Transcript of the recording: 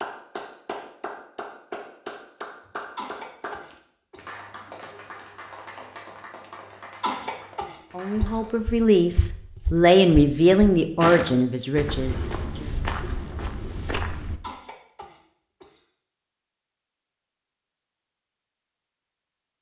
His only hope of release lay in revealing the origin of his riches.